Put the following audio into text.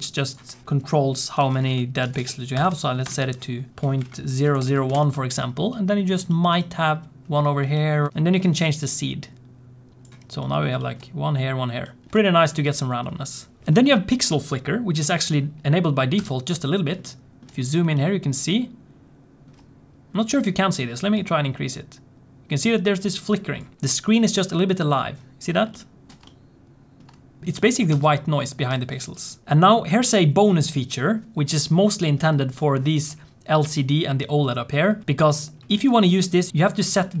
just controls how many dead pixels you have. So let's set it to 0.001, for example, and then you just might have one over here, and then you can change the seed. So now we have like one here, one here. Pretty nice to get some randomness. And then you have pixel flicker, which is actually enabled by default just a little bit. If you zoom in here, you can see. I'm not sure if you can see this. Let me try and increase it. You can see that there's this flickering. The screen is just a little bit alive. See that? It's basically white noise behind the pixels. And now here's a bonus feature, which is mostly intended for these LCD and the OLED up here, because if you want to use this, you have to set